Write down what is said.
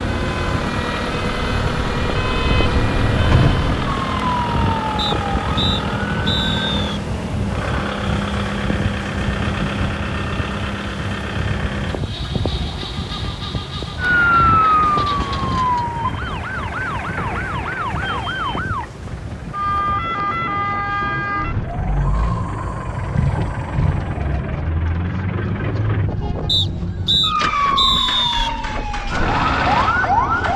(no speech)